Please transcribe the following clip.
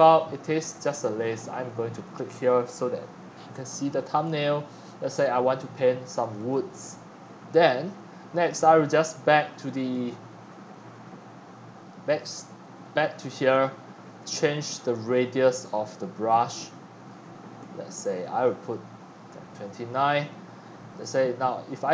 Well, it is just a list. I'm going to click here so that you can see the thumbnail. Let's say I want to paint some woods. Then next I will just back to here, change the radius of the brush. Let's say I will put 29. Let's say now if I